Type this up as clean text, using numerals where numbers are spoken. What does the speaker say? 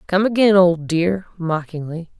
Come again, old dear, mockingly.